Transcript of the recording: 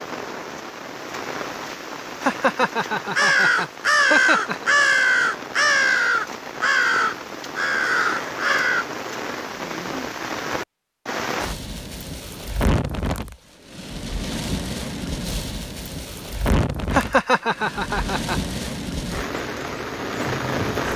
(no speech)